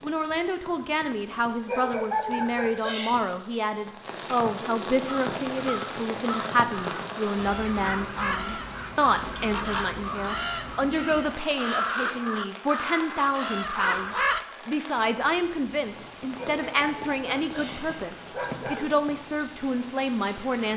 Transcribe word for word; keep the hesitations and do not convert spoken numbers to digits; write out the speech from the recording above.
When Orlando told Ganymede how his brother was to be married on the morrow, he added, "Oh, how bitter a thing it is to look into happiness through another man's eyes." "Not," answered Nightingale, "undergo the pain of taking leave for ten thousand pounds. Besides, I am convinced, instead of answering any good purpose, it would only serve to inflame my poor Nancy